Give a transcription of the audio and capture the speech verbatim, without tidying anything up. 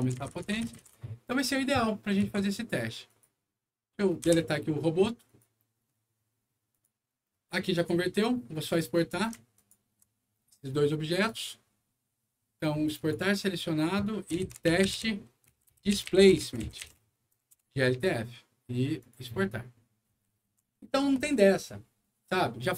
aumentar a potência. Então vai ser o ideal para a gente fazer esse teste. Deixa eu deletar aqui o robô. Aqui já converteu, vou só exportar esses dois objetos. Então, exportar selecionado e teste displacement G L T F e exportar. Então não tem dessa, sabe? Já